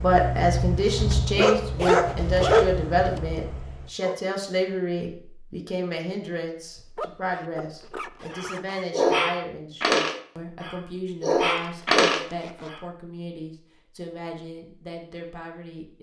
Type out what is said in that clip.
But as conditions changed with industrial development, chattel slavery became a hindrance to progress, a disadvantage to higher industry, or a confusion of class and respect for poor communities to imagine that their poverty